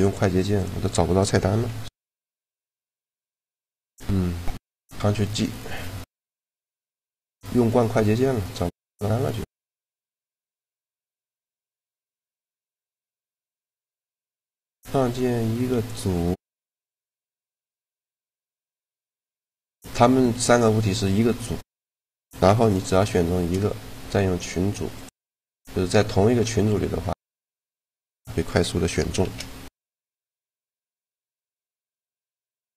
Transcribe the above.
用快捷键，我都找不到菜单了。Ctrl G， 用惯快捷键了，找不到了就。创建一个组，他们3个物体是一个组，然后你只要选中一个，再用群组，就是在同一个群组里的话，会快速的选中。